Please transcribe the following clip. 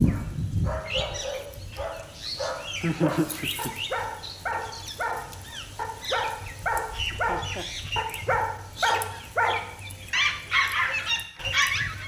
(no speech)